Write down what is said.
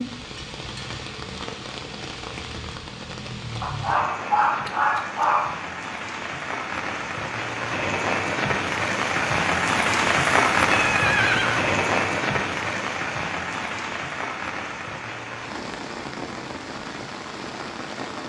(no speech)